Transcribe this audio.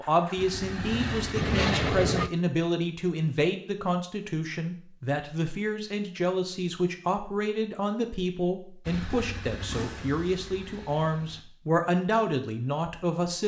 Obvious indeed was the king's present inability to invade the constitution, that the fears and jealousies which operated on the people and pushed them so furiously to arms were undoubtedly not of a civil